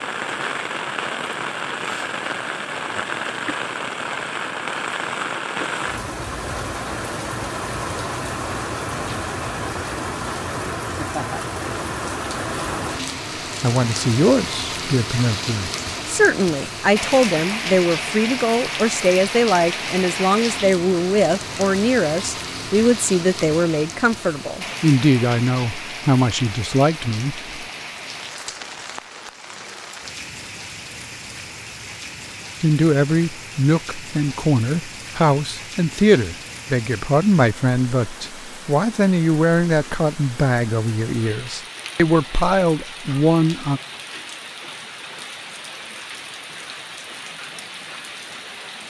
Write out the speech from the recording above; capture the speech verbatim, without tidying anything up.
I want to see yours, dear Pinocchio. Certainly. I told them they were free to go or stay as they liked, and as long as they were with or near us, we would see that they were made comfortable. Indeed, I know how much he disliked me. Into every nook and corner, house and theater. Beg your pardon, my friend, but why then are you wearing that cotton bag over your ears? They were piled one on.